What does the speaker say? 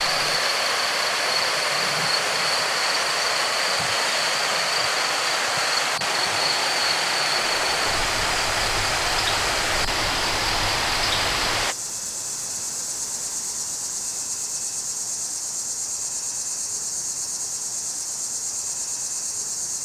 (no speech)